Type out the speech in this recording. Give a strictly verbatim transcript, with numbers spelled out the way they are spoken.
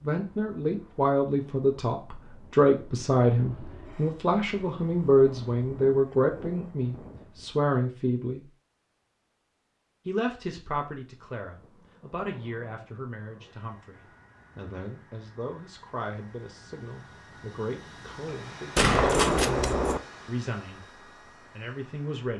Ventnor leaped wildly for the top, Drake beside him. In the flash of a hummingbird's wing, they were gripping me, swearing feebly. He left his property to Clara, about a year after her marriage to Humphrey. And then, as though his cry had been a signal, the great cone resigned, and everything was ready.